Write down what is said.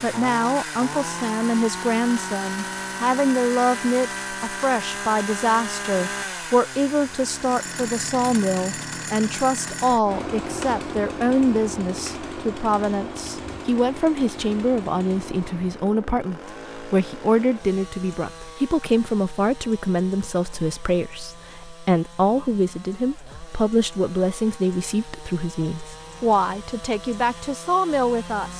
But now Uncle Sam and his grandson, having their love knit afresh by disaster, were eager to start for the sawmill and trust all except their own business to Providence. He went from his chamber of audience into his own apartment, where he ordered dinner to be brought. People came from afar to recommend themselves to his prayers, and all who visited him published what blessings they received through his means. Why, to take you back to Sawmill with us,